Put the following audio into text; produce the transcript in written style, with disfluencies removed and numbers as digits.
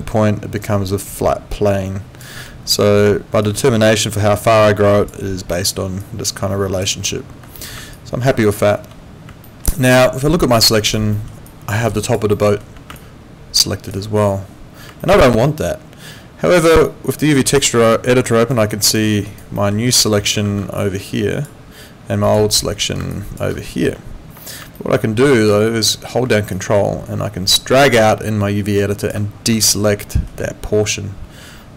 point it becomes a flat plane. So my determination for how far I grow it is based on this kind of relationship. So I'm happy with that. Now if I look at my selection, I have the top of the boat selected as well, and I don't want that. However, with the UV texture editor open, I can see my new selection over here and my old selection over here. What I can do though is hold down Control, and I can drag out in my UV editor and deselect that portion